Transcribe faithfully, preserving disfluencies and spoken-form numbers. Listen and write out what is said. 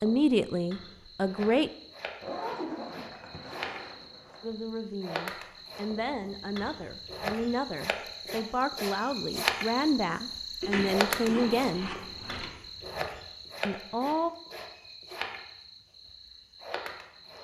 Immediately, a great of the ravine, and then another and another. They barked loudly, ran back, and then came again. And all